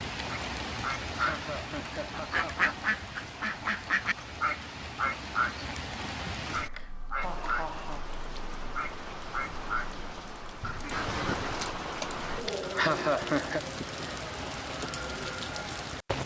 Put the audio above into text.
(no speech)